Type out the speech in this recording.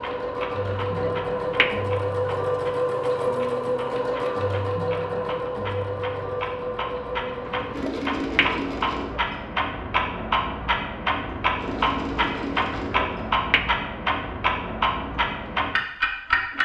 (no speech)